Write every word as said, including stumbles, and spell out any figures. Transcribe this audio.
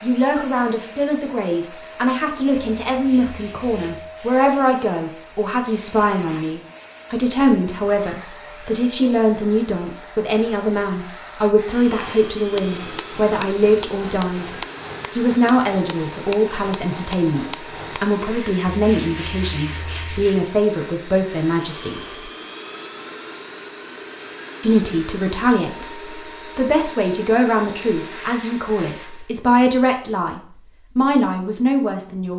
You lurk around as still as the grave, and I have to look into every nook and corner, wherever I go, or have you spying on me. I determined, however, that if she learned the new dance with any other man, I would throw that hope to the winds, whether I lived or died. He was now eligible to all palace entertainments, and will probably have many invitations, being a favourite with both their majesties. Opportunity to retaliate. The best way to go around the truth, as you call it, is by a direct lie. My lie was no worse than yours.